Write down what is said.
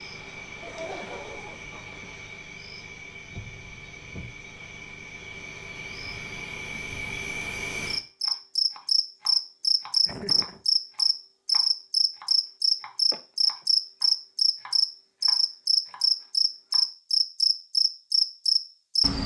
(no speech)